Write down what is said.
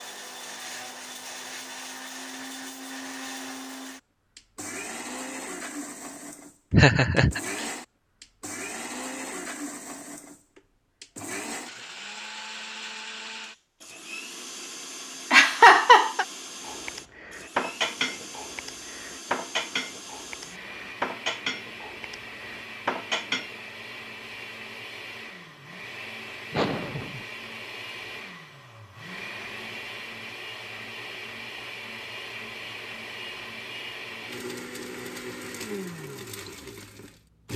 (no speech)